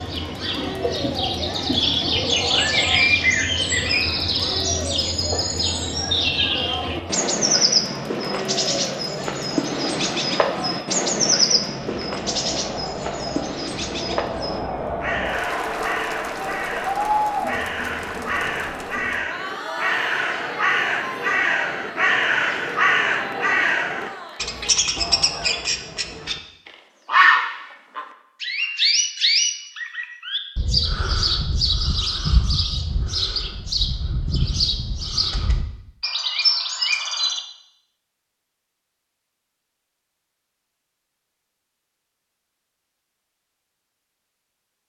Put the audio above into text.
(no speech)